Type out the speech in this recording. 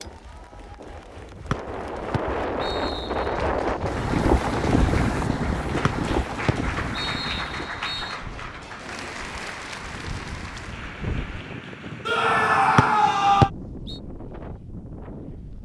(no speech)